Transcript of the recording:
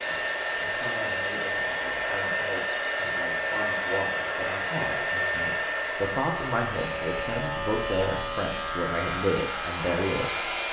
Ah, yes. On walks with my cat. The thought in my head every time I go there, friends where I live and there live.